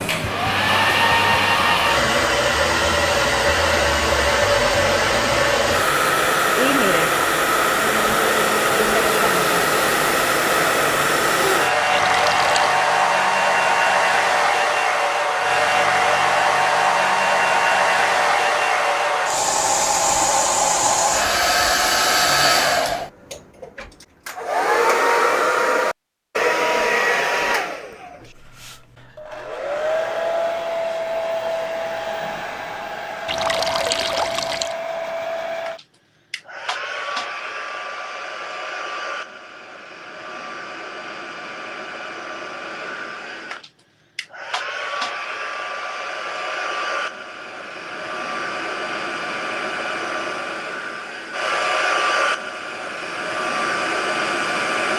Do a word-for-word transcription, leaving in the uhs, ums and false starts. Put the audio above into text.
(no speech)